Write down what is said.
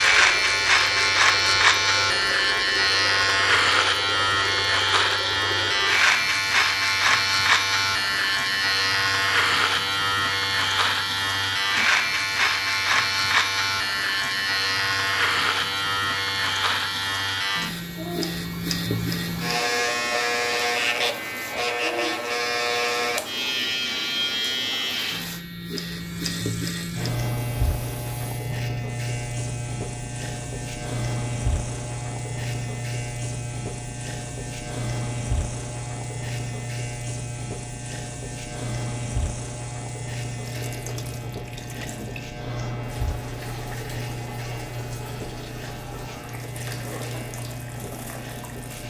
(no speech)